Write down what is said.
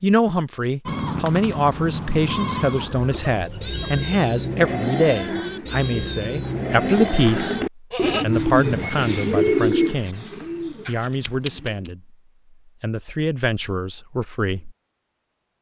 You know, Humphrey, how many offers Patience Heatherstone has had, and has every day, I may say. After the peace and the pardon of Condé by the French king, the armies were disbanded, and the 3 adventurers were free.